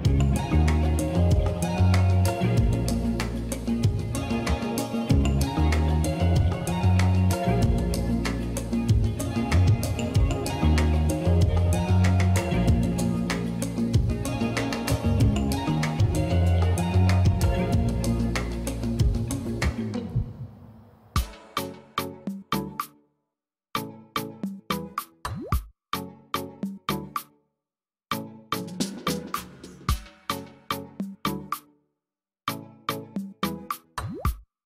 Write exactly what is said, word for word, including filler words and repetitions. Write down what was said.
(no speech)